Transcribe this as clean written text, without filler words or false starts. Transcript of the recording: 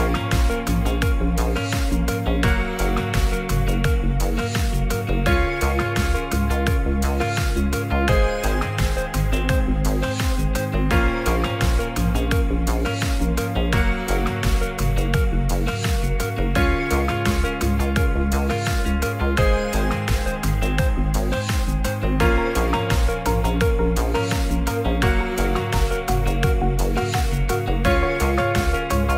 (no speech)